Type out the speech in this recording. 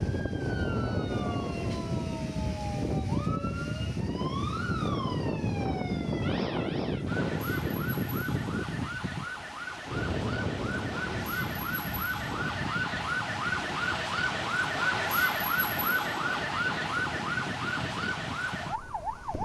(no speech)